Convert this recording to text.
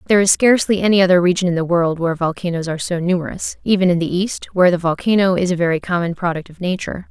There is scarcely any other region in the world where volcanoes are so numerous, even in the East, where the volcano is a very common product of nature.